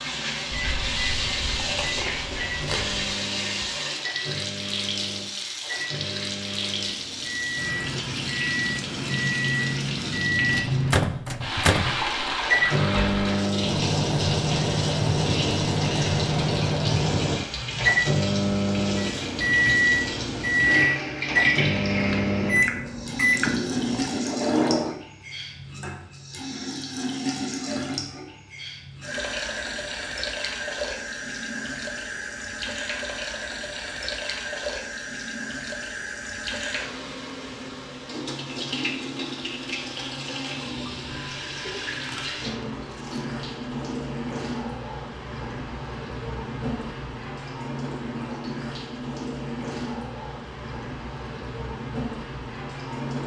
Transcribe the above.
(no speech)